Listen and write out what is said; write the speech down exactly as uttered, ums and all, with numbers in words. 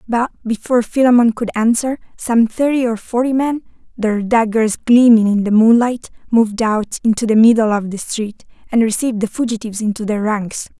But before Philemon could answer, some thirty or forty men, their daggers gleaming in the moonlight, moved out into the middle of the street and received the fugitives into their ranks.